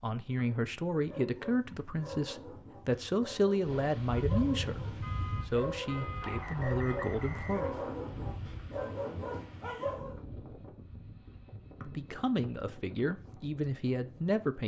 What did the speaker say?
On hearing her story, it occurred to the princess that so silly a lad might amuse her, so she gave the mother a golden florin. Becoming a figure, even if he had never painted